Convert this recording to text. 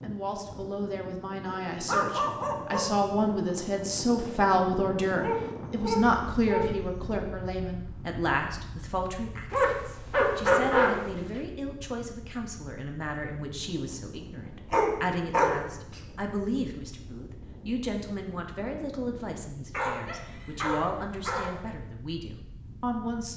And whilst below there with mine eye I searched, I saw one with his head so foul with ordure, it was not clear if he were clerk or layman. At last, with faltering accents, she said I had made a very ill choice of a counsellor in a matter in which she was so ignorant, adding at last, I believe, Mr. Booth, you gentlemen want very little advice in these affairs, which you all understand better than we do. On one